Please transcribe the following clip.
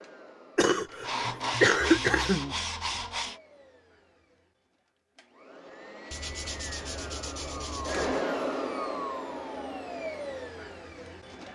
(no speech)